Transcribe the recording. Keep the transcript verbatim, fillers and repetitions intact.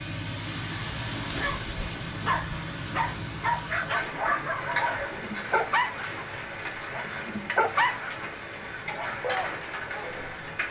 (no speech)